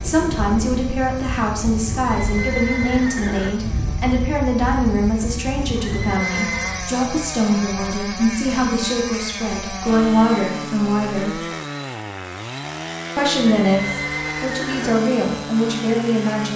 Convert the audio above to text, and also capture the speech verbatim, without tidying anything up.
Sometimes he would appear at the house in disguise and give a new name to the maid, and appear in the dining room as a stranger to the family, drop a stone in the water, and see how the circle spread, growing wider and wider. Question then is, which of these are real and which merely imaginary?